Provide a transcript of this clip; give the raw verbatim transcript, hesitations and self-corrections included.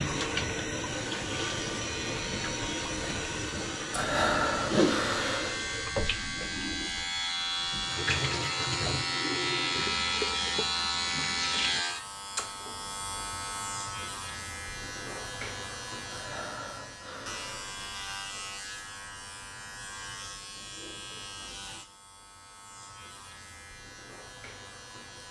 (no speech)